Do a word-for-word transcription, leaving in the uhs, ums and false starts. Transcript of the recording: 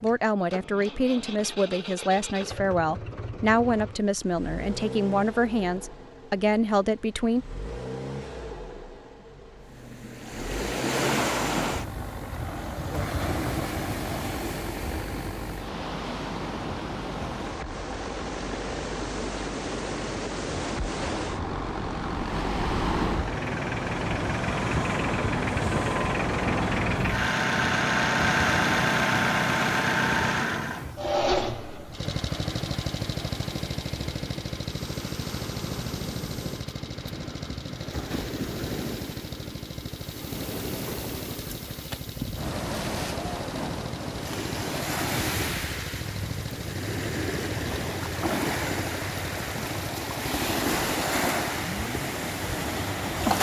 Lord Elmwood, after repeating to Miss Woodley his last night's farewell, now went up to Miss Milner, and taking one of her hands, again held it between